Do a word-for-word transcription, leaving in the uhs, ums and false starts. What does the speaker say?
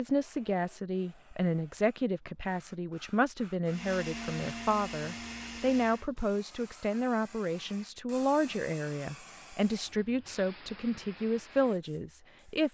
business sagacity and an executive capacity which must have been inherited from their father, they now propose to extend their operations to a larger area and distribute soap to contiguous villages, if